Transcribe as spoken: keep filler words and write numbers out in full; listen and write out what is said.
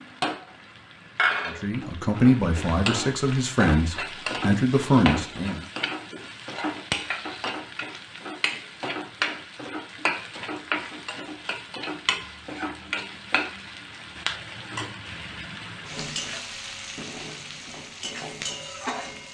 Petrie, accompanied by five or six of his friends, entered the furnace and